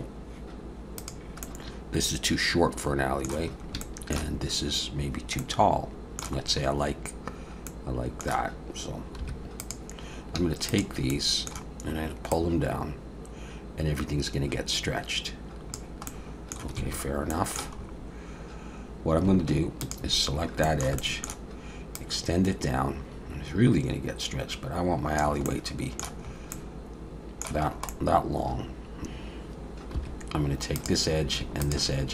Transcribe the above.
This is too short for an alleyway, and this is maybe too tall. Let's say I like that. So I'm going to take these and I pull them down, and everything's going to get stretched. Okay, fair enough. What I'm going to do is select that edge, extend it down, and it's really going to get stretched, but I want my alleyway to be that long. I'm going to take this edge and this edge